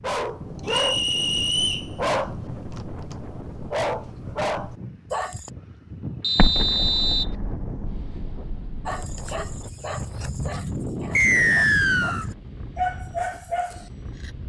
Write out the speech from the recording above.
(no speech)